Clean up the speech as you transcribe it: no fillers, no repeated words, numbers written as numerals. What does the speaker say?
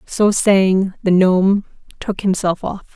So saying, the gnome took himself off.